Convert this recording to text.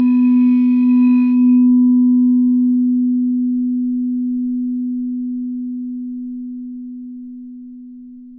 (no speech)